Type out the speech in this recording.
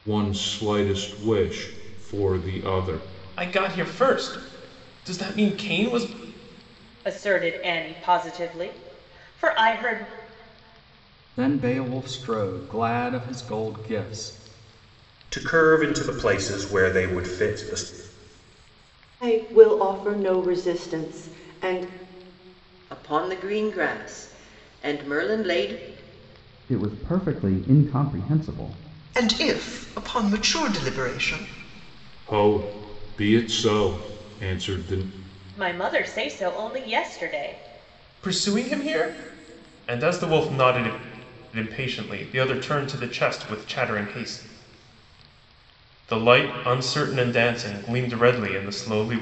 One slightest wish for the other. I got here first. Does that mean Cain was... asserted Annie positively. For I heard... Then Beowulf strode, glad of his gold gifts, to curve into the places where they would fit the... I will offer no resistance, and... Upon the green grass, and Merlin laid... It was perfectly incomprehensible. And if, upon mature deliberation... Oh, be it so, answered the... My mother say so only yesterday. Pursuing him here? And as the wolf nodded impatiently, the other turned to the chest with chattering haste. The light, uncertain and dancing, gleamed redly in the slowly